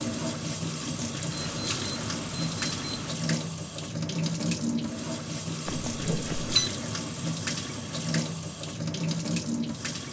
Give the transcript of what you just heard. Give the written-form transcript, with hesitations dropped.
(no speech)